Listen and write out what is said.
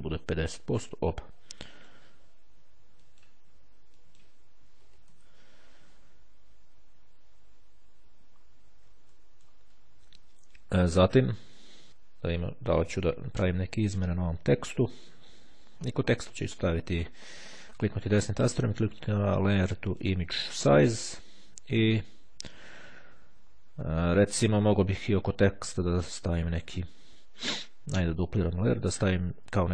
буде 50 пост, оп. Zatim, da li ću da pravim neke izmjene na ovom tekstu. I kod teksta ću staviti, kliknuti desnim tasterom i kliknuti na Layer to Image Size. I recimo mogu bih i oko teksta da stavim neki, ajde dupliram layer, da stavim kao